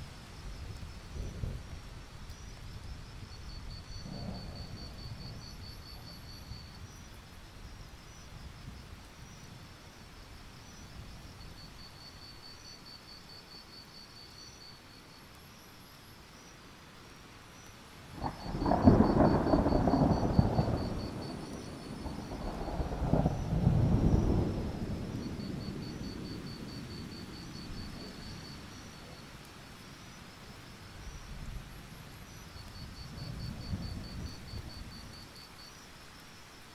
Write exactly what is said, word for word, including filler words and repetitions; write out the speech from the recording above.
(no speech)